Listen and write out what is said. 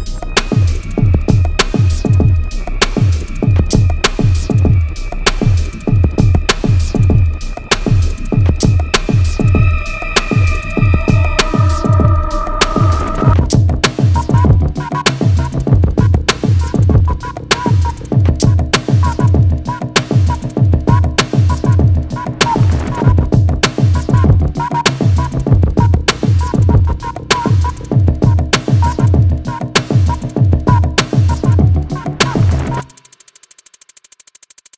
(no speech)